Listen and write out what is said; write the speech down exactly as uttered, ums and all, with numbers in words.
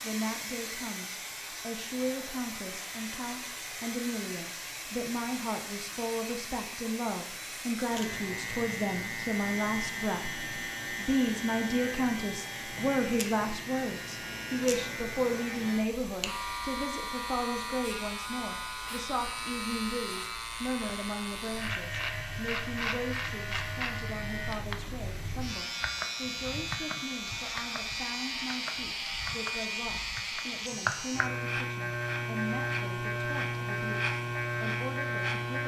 when that day comes, a sure Countess and Count and Emilia, that my heart was full of respect and love and gratitude towards them till my last breath. These, my dear Countess, were his last words. He wished, before leaving the neighborhood, to visit her father's grave once more. The soft evening breeze murmured among the branches, making the rose trees planted on her father's grave tremble. Rejoice with me, for I have found my sheep, which was lost. And the woman came out of the kitchen and met her with a torrent of abuse, and ordered her to give